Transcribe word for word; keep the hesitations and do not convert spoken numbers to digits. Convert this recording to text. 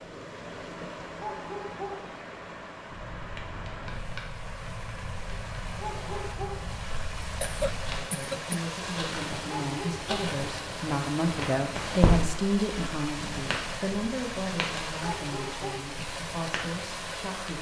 Not a month ago, they had steamed it in honor of you. The number of letters that have been returned, phosphorus, shopkeepers,